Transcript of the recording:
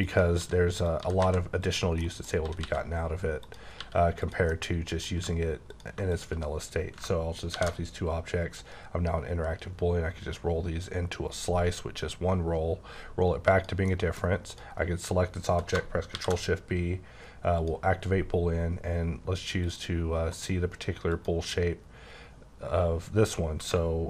because there's a lot of additional use that's able to be gotten out of it compared to just using it in its vanilla state. So I'll just have these two objects. I'm now an interactive Boolean. I can just roll these into a slice with just one roll it back to being a difference. I can select its object, press Control-Shift-B, we'll activate Boolean, and let's choose to see the particular bool shape of this one. So